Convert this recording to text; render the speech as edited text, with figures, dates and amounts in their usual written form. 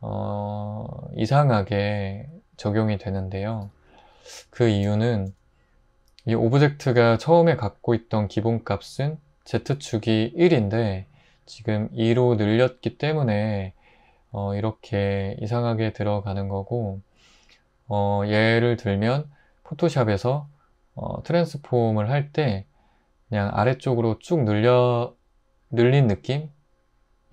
이상하게 적용이 되는데요. 그 이유는 이 오브젝트가 처음에 갖고 있던 기본값은 Z축이 1인데 지금 2로 늘렸기 때문에 이렇게 이상하게 들어가는 거고, 예를 들면 포토샵에서 트랜스폼을 할 때 그냥 아래쪽으로 쭉 늘린 느낌?